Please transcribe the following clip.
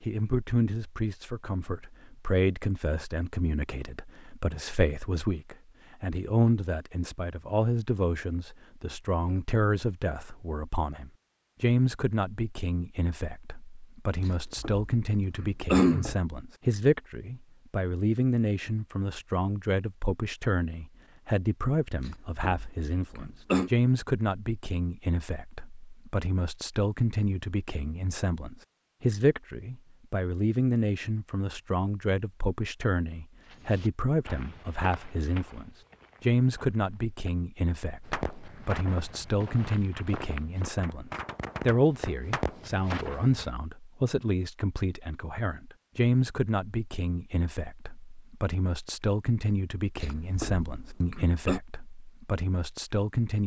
He importuned his priests for comfort, prayed, confessed, and communicated, but his faith was weak, and he owned that, in spite of all his devotions, the strong terrors of death were upon him. James could not be king in effect, but he must still continue to be king in semblance. His victory, by relieving the nation from the strong dread of popish tyranny, had deprived him of half his influence. James could not be king in effect, but he must still continue to be king in semblance. His victory, by relieving the nation from the strong dread of popish tyranny, had deprived him of half his influence. James could not be king in effect, but he must still continue to be king in semblance. Their old theory, sound or unsound, was at least complete and coherent. James could not be king in effect, but he must still continue to be king in semblance. In effect, but he must still continue